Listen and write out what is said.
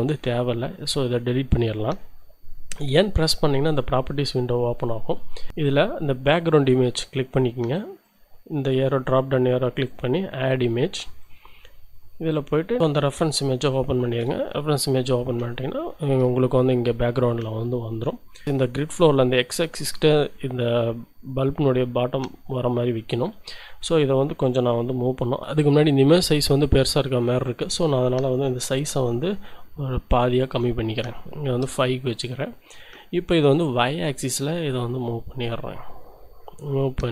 வந்து தேவையில்லை. ஸோ இதை டெலீட் பண்ணிடலாம். ஏன் ப்ரெஸ் பண்ணிங்கன்னா இந்த ப்ராப்பர்ட்டிஸ் விண்டோ ஓப்பன் ஆகும். இதில் இந்த பேக்ரவுண்ட் இமேஜ் கிளிக் பண்ணிக்கோங்க. இந்த aero drop down aero click பண்ணி ஆட் இமேஜ், இதில் போய்ட்டு அந்த ரெஃபரன்ஸ் இமேஜை ஓப்பன் பண்ணிடுங்க. ரெஃபரன்ஸ் இமேஜை ஓப்பன் பண்ணிட்டீங்கன்னா உங்களுக்கு வந்து இங்கே பேக்ரவுண்டில் வந்து வந்துடும். இந்த கிரிட் ஃப்ளோரில் இந்த எக்ஸ் ஆக்சிஸ்க்கு இந்த பல்பினுடைய பாட்டம் வர மாதிரி வைக்கணும். ஸோ இதை வந்து கொஞ்சம் நான் வந்து மூவ் பண்ணோம். அதுக்கு முன்னாடி இந்த இமேஜ் சைஸ் வந்து பெருசாக இருக்க மாதிரி இருக்குது. ஸோ நான் அதனால் வந்து இந்த சைஸை வந்து ஒரு பாதியாக கம்மி பண்ணிக்கிறேன். இங்கே வந்து 5க்கு வச்சுக்கிறேன். இப்போ இதை வந்து y ஆக்சிஸில் இதை வந்து மூவ் பண்ணிடுறேன். மூவ் பண்ணி